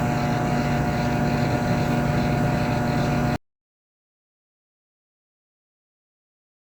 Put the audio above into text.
(no speech)